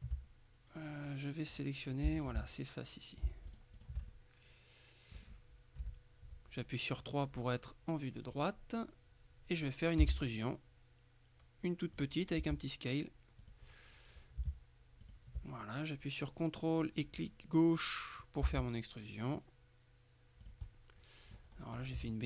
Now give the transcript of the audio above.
Je vais sélectionner, voilà, s'efface ici. J'appuie sur 3 pour être en vue de droite. Et je vais faire une extrusion. Une toute petite avec un petit scale. Voilà, j'appuie sur CTRL et clic gauche pour faire mon extrusion. Alors là, j'ai fait une